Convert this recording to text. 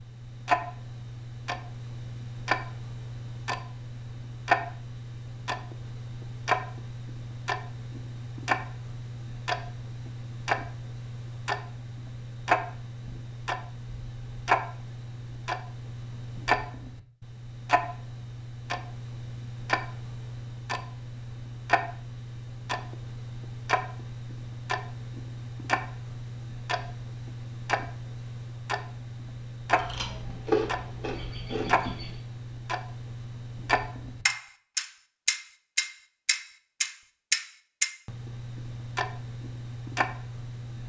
(no speech)